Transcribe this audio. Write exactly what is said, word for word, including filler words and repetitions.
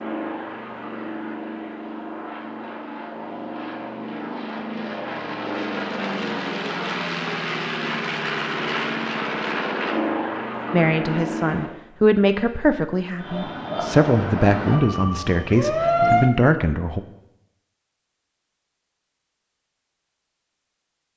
married to his son, who would make her perfectly happy. Several of the back windows on the staircase had been darkened or